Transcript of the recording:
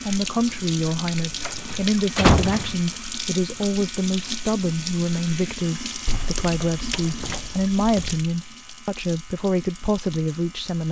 On the contrary, your highness, in indecisive actions it is always the most stubborn who remain victors, replied Raévski, and in my opinion Pétya, before he could possibly have reached Semënovsk,